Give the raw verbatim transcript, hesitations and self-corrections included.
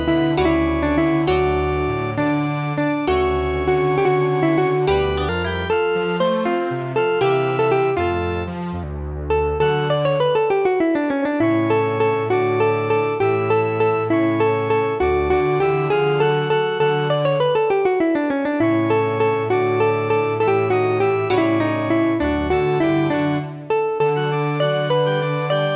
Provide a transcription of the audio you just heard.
(no speech)